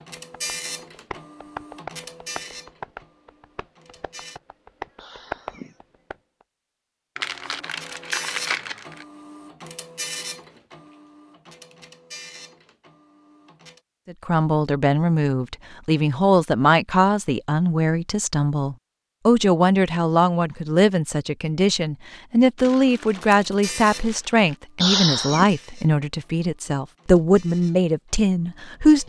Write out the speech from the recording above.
Had crumbled or been removed, leaving holes that might cause the unwary to stumble. Ojo wondered how long one could live in such a condition, and if the leaf would gradually sap his strength and even his life in order to feed itself. The woodman made of tin, whose